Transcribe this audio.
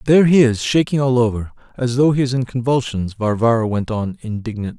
There he is, shaking all over, as though he is in convulsions, Varvara went on, indignant.